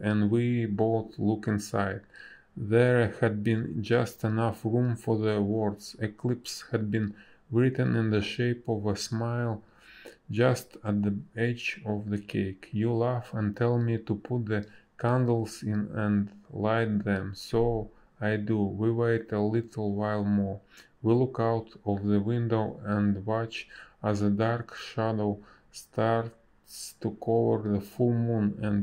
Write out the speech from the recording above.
and we both look inside. There had been just enough room for the words. Eclipse had been written in the shape of a smile just at the edge of the cake. You laugh and tell me to put the candles in and light them. So I do. We wait a little while more. We look out of the window and watch as a dark shadow starts to cover the full moon, and